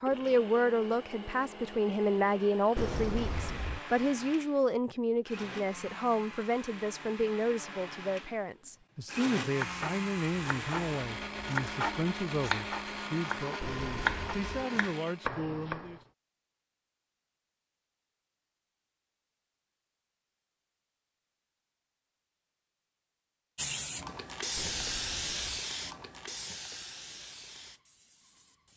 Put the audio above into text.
Hardly a word or look had passed between him and Maggie in all the 3 weeks, but his usual incommunicativeness at home prevented this from being noticeable to their parents. As soon as they had signed their names and come away, and the suspense was over, Jude felt relieved. They sat in the large schoolroom with each